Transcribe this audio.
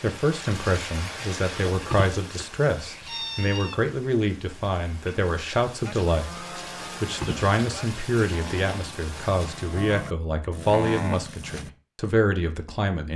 Their first impression was that they were cries of distress, and they were greatly relieved to find that there were shouts of delight, which the dryness and purity of the atmosphere caused to re-echo like a volley of musketry. Severity of the climate